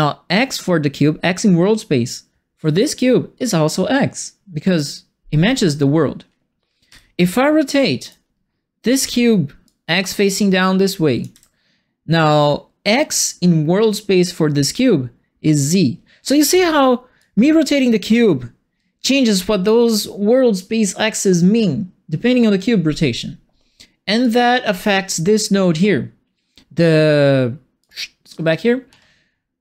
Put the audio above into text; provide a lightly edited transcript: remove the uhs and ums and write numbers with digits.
Now x for the cube, x in world space, for this cube is also x because it matches the world. If I rotate this cube, x facing down this way, now x in world space for this cube is z. So you see how me rotating the cube changes what those world space x's mean depending on the cube rotation. And that affects this node here. Let's go back here.